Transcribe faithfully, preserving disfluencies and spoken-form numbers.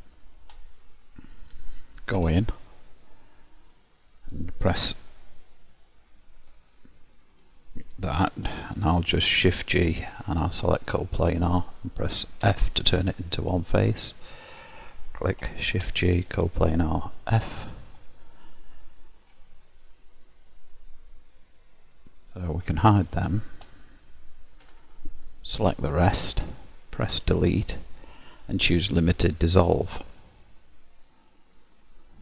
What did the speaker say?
go in and press that, and I'll just shift G and I'll select coplanar and press F to turn it into one face. Click shift G, coplanar, F. So we can hide them. Select the rest, press delete and choose limited dissolve.